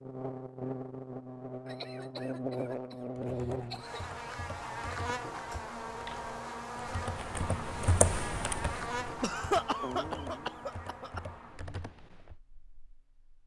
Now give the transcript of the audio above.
(no speech)